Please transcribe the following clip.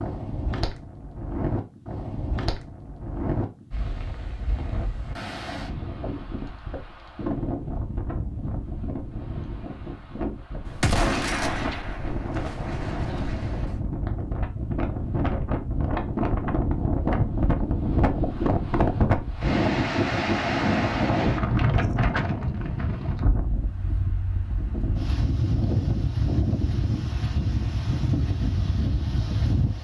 (no speech)